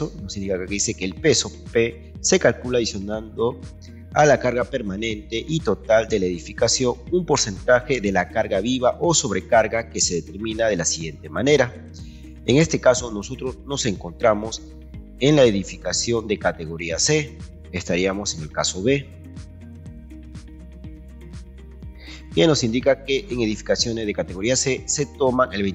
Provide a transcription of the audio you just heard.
nos indica que dice que el peso P se calcula adicionando a la carga permanente y total de la edificación un porcentaje de la carga viva o sobrecarga que se determina de la siguiente manera. En este caso nosotros nos encontramos en la edificación de categoría C, estaríamos en el caso B. Y nos indica que en edificaciones de categoría C se toman el